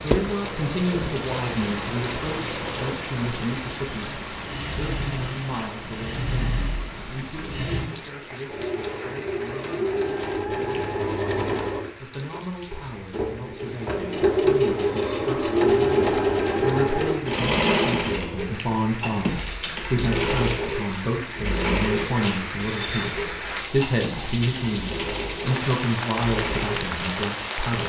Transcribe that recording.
River continuing to widen as we approach the junction with the Mississippi, 39 miles below the point, into a scene characteristic of quite a large region. The phenomenal power of the observation displayed at this first observation will be filled with much appreciation of the fond father, who has crouched upon both sides in the corner of the little tent, his head to his knees, and smoking vile tobacco and black powder